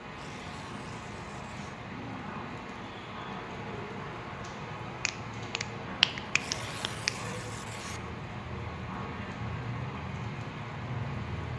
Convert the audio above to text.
(no speech)